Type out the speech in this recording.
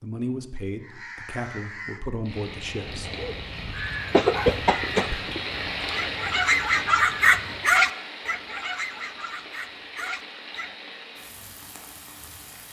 The money was paid, the cattle were put on board the ships.